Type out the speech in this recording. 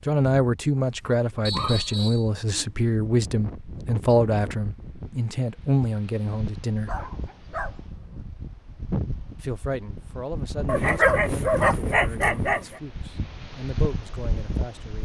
John and I were too much gratified to question Willis's superior wisdom and followed after him, intent only on getting home to dinner. I feel frightened, for all of a sudden the house began to flukes, and the boat was going at a faster rate.